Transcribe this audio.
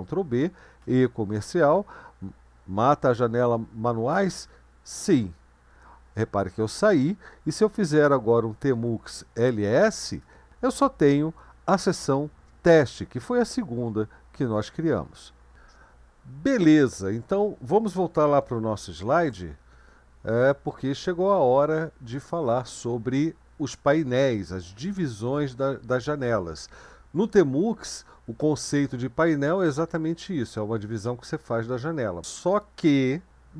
Ctrl B, E comercial, mata a janela manuais? Sim. Repare que eu saí, e se eu fizer agora um Tmux ls, eu só tenho a seção teste, que foi a segunda que nós criamos. Beleza, então vamos voltar lá para o nosso slide, porque chegou a hora de falar sobre os painéis, as divisões das janelas. No Tmux, o conceito de painel é exatamente isso, é uma divisão que você faz da janela. Só que